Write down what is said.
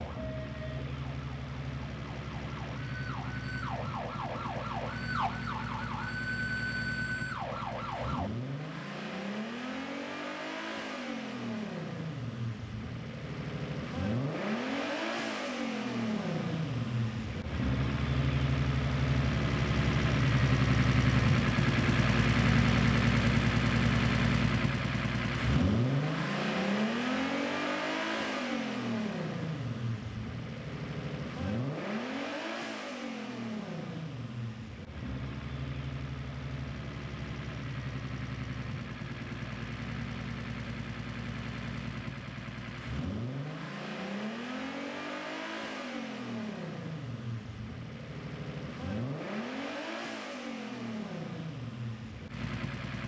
(no speech)